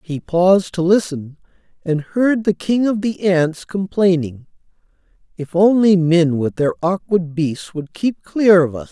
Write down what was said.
He paused to listen and heard the king of the ants complaining. "If only men with their awkward beasts would keep clear of us,"